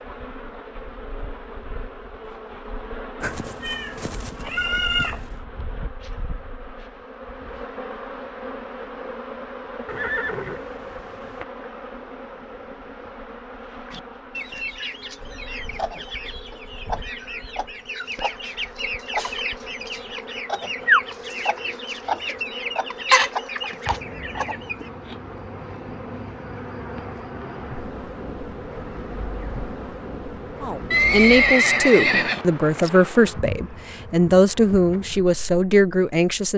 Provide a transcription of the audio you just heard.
In Naples, too, the birth of her first babe, and those to whom she was so dear grew anxious